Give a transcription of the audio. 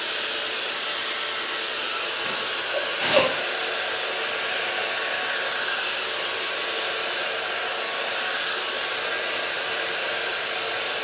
(no speech)